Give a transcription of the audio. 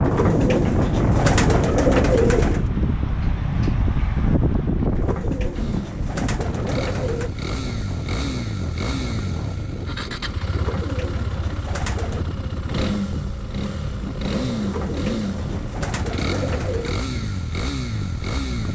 (no speech)